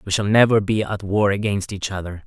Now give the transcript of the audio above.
We shall never be at war against each other.